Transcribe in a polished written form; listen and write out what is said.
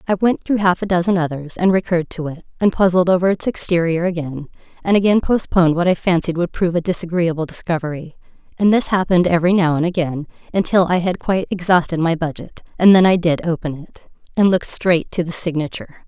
I went through 6 others and recurred to it, and puzzled over its exterior again, and again postponed what I fancied would prove a disagreeable discovery. And this happened every now and again, until I had quite exhausted my budget, and then I did open it, and looked straight to the signature.